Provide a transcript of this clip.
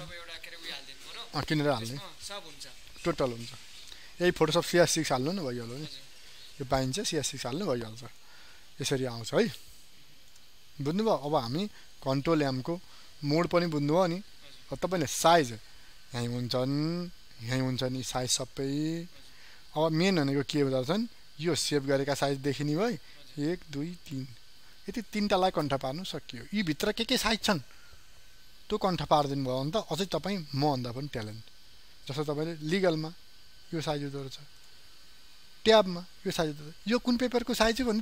एउटा के रे उयो हाल्दिनु पर्यो किनेर हाल्ने सब हुन्छ टोटल हुन्छ यही फोटोसप CS6 हाल्नु न भइहाल्यो नि यो पाइन्छ CS6 हाल्नु भइहाल्छ यसरी आउँछ है बुझ्नुभयो अब हामी कन्ट्रोल M को मोड पनि बुझ्नुभयो नि तपाईले साइज यही हुन्छन् नि साइज सबै अब मेन भनेको के भन्छन् यो सेभ गरेका साइज देखिने भए 1 2 3 यति तीनटालाई कन्ठा पार्नु सकियो यी भित्र के साइज छन् त्यो कन्ठा पार्दिनु भयो भने त अझै तपाई म भन्दा पनि ट्यालेन्ट जस्तो तपाईले लिगलमा यो साइज हुँदो रहेछ ट्याबमा यो साइज यो कुन पेपरको साइज हो